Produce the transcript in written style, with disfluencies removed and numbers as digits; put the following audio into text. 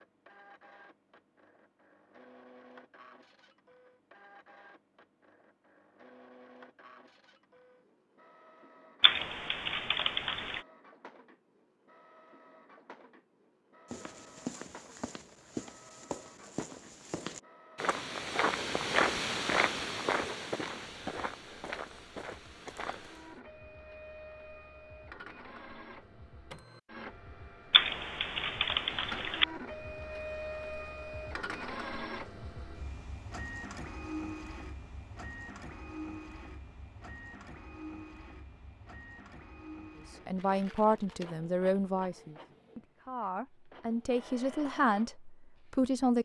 And by imparting to them their own vices, car, and take his little hand, put it on the